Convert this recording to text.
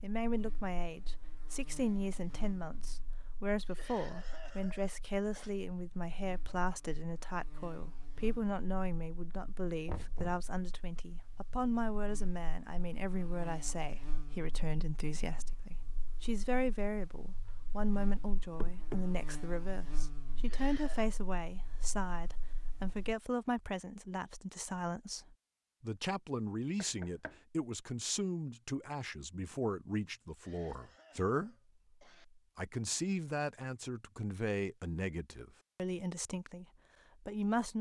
It made me look my age, 16 years and 10 months, whereas before, when dressed carelessly and with my hair plastered in a tight coil, people not knowing me would not believe that I was under 20. Upon my word as a man, I mean every word I say, he returned enthusiastically. She's very variable, one moment all joy, and the next the reverse. She turned her face away, sighed, and forgetful of my presence, lapsed into silence. The chaplain releasing it, it was consumed to ashes before it reached the floor. Sir? I conceive that answer to convey a negative. Clearly and distinctly, but you must